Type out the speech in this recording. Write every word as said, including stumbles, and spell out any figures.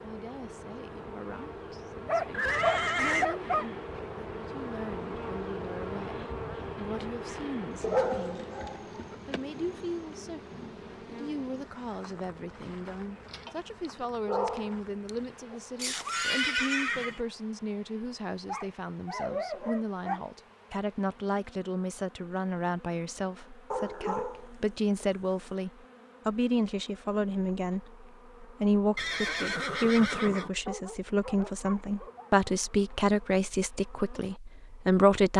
I dare say you were right, said Sphinx. Now then, what you learned when you were away, and what you have seen since you came back, has made you feel certain that you were the cause of everything done. Such of his followers as came within the limits of the city were entertained by the persons near to whose houses they found themselves when the line halted. Karak not like little Missa to run around by herself, said Karak, but Jean said willfully. Obediently she followed him again, and he walked quickly, peering through the bushes as if looking for something. About to speak, Karak raised his stick quickly, and brought it down